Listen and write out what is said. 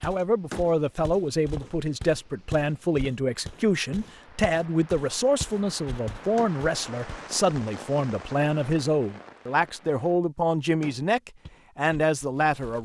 However, before the fellow was able to put his desperate plan fully into execution, Tad, with the resourcefulness of a born wrestler, suddenly formed a plan of his own. Relaxed their hold upon Jimmy's neck, and as the latter